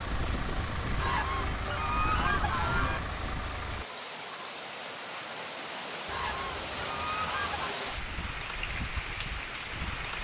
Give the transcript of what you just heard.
(no speech)